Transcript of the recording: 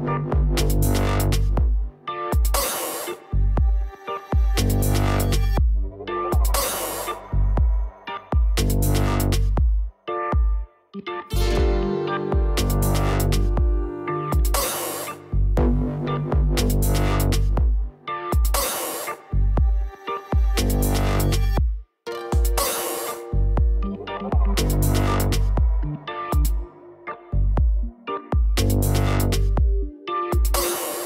(no speech)